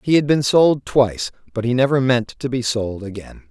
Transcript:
He had been sold twice, but he never meant to be sold again.